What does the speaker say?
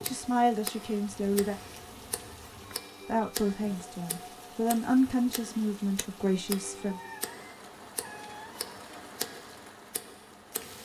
She smiled as she came slowly back. Without both haste, with an unconscious movement of gracious strength.